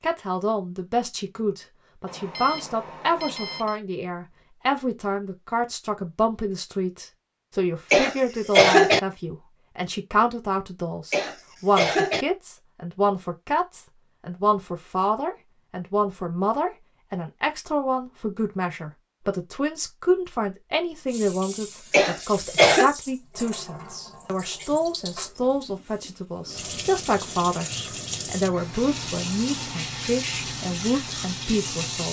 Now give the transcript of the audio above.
Kat held on the best she could, but she bounced up ever so far in the air every time the cart struck a bump in the street. "So you've figured it all out, have you?" And she counted out the dolls. 1 for Kit, and 1 for Kat, and 1 for Father, and 1 for Mother, and an extra one for good measure. But the twins couldn't find anything they wanted that cost exactly 2 cents. There were stalls and stalls of vegetables, just like Father's. And there were booths where meat and fish and wood and peat were sold.